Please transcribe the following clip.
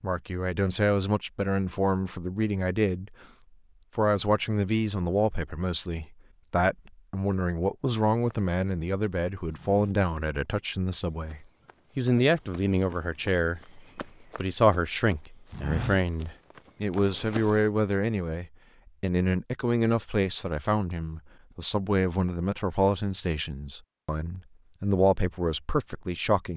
Mark you, I don't say I was much better informed for the reading I did, for I was watching the V's on the wallpaper mostly. That, and wondering what was wrong with the man in the other bed who had fallen down at a touch in the subway. He was in the act of leaning over her chair, but he saw her shrink and refrained. It was February weather anyway, and in an echoing enough place that I found him, the subway of one of the metropolitan stations. And the wallpaper was perfectly shocking.